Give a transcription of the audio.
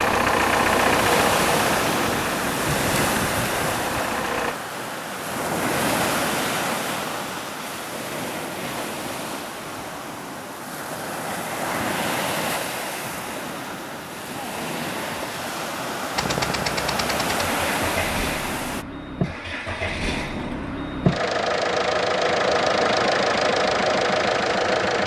(no speech)